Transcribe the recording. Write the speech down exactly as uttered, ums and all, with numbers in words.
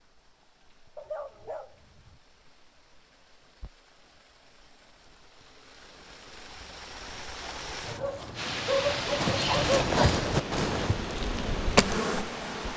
(no speech)